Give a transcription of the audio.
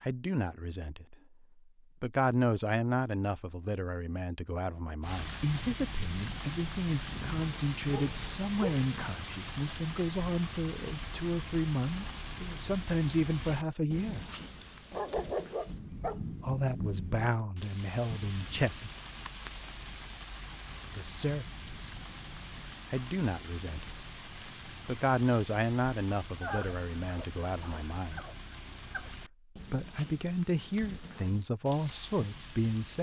I do not resent it. But God knows I am not enough of a literary man to go out of my mind. In his opinion, everything is concentrated somewhere in consciousness and goes on for 2 or 3 months, sometimes even for half a year. All that was bound and held in check. The service. I do not resent it. But God knows I am not enough of a literary man to go out of my mind. But I began to hear things of all sorts being said.